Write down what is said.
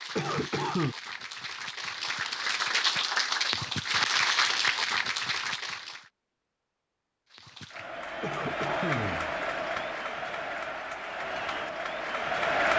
(no speech)